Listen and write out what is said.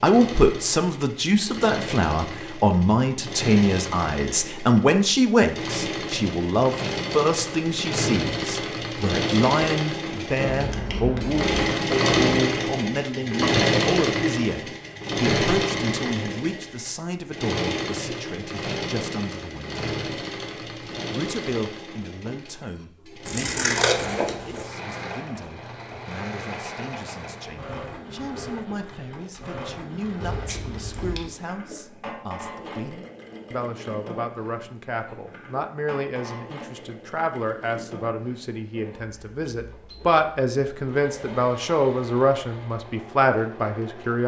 I will put some of the juice of that flower on my Titania's eyes, and when she wakes, she will love the first thing she sees, were it lion, bear, or wolf, or bull, or meddling lion, or a busy egg. He approached until he had reached the side of a door that was situated just under the window. Rouletabille, in a low tone, mentally exclaimed, "This is the window of Mademoiselle Stangerson's chamber." "Shall some of my fairies fetch you new nuts from the squirrel's house?" asked the queen. Balashov about the Russian capital, not merely as an interested traveler asks about a new city he intends to visit, but as if convinced that Balashov, as a Russian, must be flattered by his curiosity.